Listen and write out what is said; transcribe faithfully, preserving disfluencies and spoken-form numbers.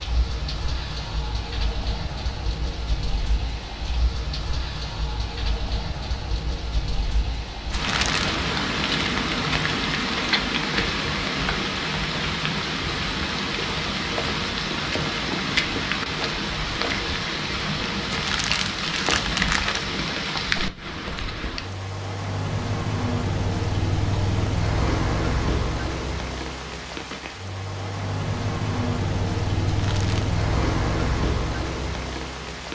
(no speech)